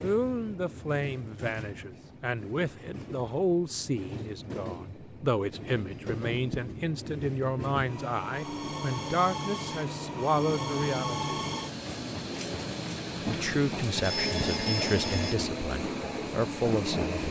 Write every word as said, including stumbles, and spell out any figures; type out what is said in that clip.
Soon the flame vanishes, and with it the whole scene is gone, though its image remains an instant in your mind's eye when darkness has swallowed the reality. The true conceptions of interest and discipline are full of significance.